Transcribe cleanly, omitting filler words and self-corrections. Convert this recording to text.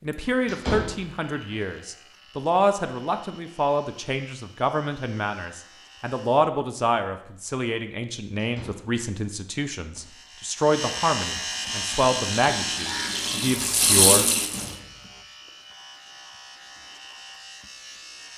In a period of 1300 years, the laws had reluctantly followed the changes of government and manners, and the laudable desire of conciliating ancient names with recent institutions destroyed the harmony and swelled the magnitude of the obscure